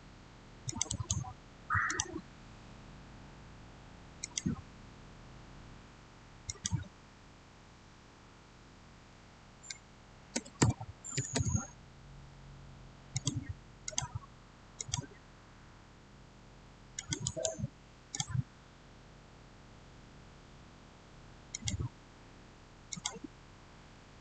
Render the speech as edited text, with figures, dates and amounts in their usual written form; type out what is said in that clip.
(no speech)